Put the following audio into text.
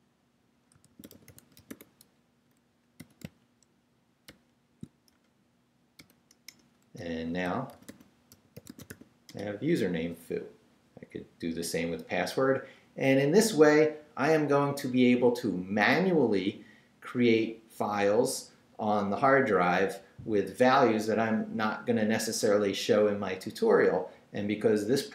And now I have username foo. I could do the same with password. And in this way, I am going to be able to manually create files on the hard drive with values that I'm not going to necessarily show in my tutorial. And because this